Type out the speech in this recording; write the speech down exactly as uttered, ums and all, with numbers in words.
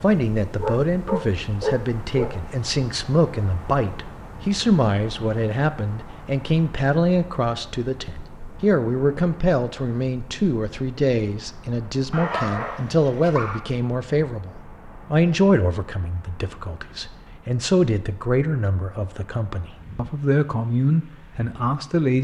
Finding that the boat and provisions had been taken and seeing smoke in the bight, he surmised what had happened and came paddling across to the tent. Here we were compelled to remain two or three days in a dismal camp until the weather became more favorable. I enjoyed overcoming the difficulties, and so did the greater number of the company. Off of their commune and asked the lady